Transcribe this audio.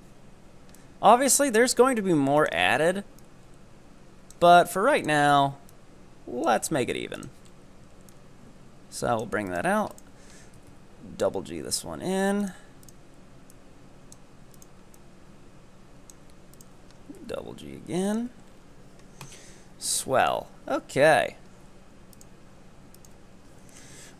Obviously, there's going to be more added, but for right now, let's make it even. So we'll bring that out, double G this one in, double G again, swell, okay.